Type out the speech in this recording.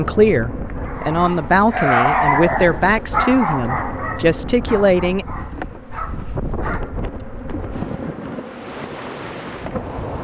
clear, and on the balcony and with their backs to him, gesticulating